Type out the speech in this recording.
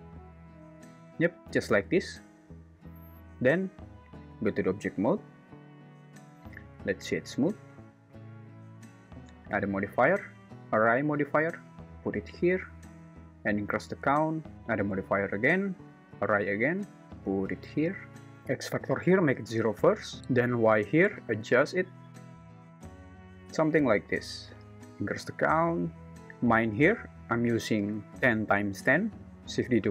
Yep, just like this. Then go to the object mode. Let's see it smooth. Add a modifier, array modifier, put it here, and increase the count. Add a modifier again, array again, put it here. X factor here, make it 0 first, then Y here, adjust it. Something like this. Increase the count. Mine here, I'm using 10 times 10, shift D to